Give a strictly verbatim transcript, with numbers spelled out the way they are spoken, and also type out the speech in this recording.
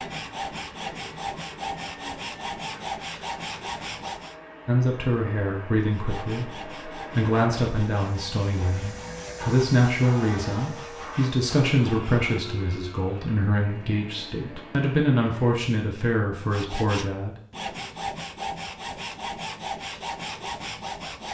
Hands up to her hair, breathing quickly, and glanced up and down the stony room. For this natural reason, these discussions were precious to Missus Gold in her engaged state. It had been an unfortunate affair for his poor dad.